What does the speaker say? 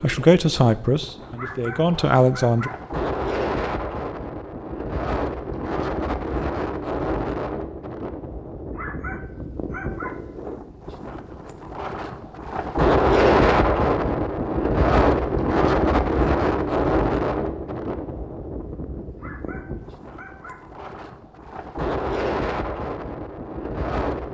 I shall go to Cyprus, and if they are gone to Alexandria...